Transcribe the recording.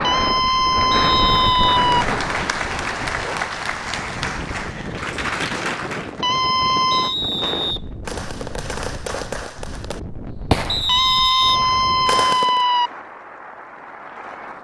(no speech)